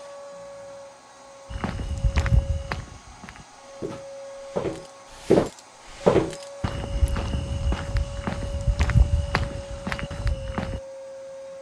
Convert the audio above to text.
(no speech)